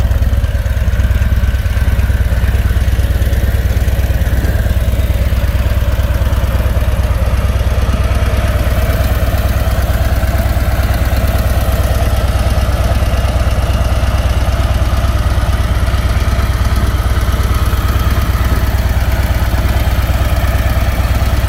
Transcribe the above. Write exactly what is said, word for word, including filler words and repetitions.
(no speech)